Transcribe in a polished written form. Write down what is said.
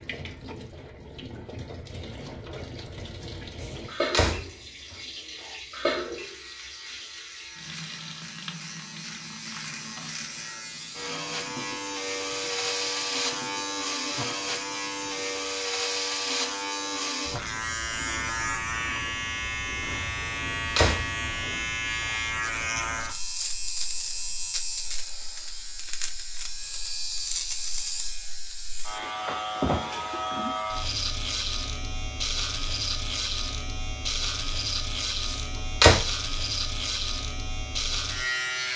(no speech)